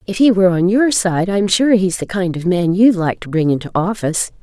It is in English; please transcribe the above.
If he were on your side, I'm sure he's the kind of man you'd like to bring into office.